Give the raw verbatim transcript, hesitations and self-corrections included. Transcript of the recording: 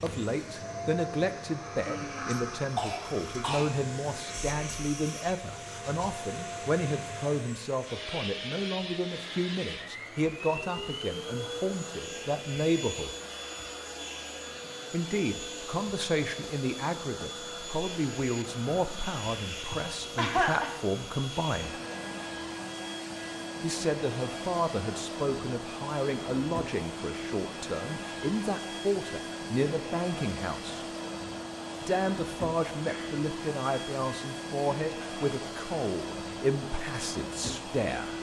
Of late, the neglected bed in the temple court had known him more scantily than ever, and often, when he had thrown himself upon it no longer than a few minutes, he had got up again and haunted that neighbourhood. Indeed, conversation in the aggregate probably wields more power than press and platform combined. He said that her father had spoken of hiring a lodging for a short term in that quarter near the banking house. Dan Defarge met the lifted eyebrows and forehead with a cold, impassive stare.